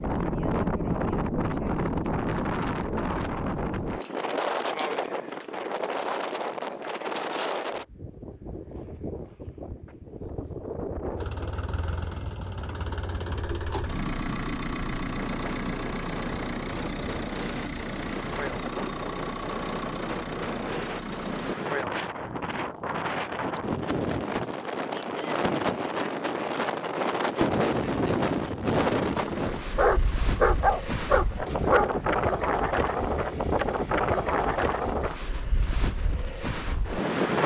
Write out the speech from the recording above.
(no speech)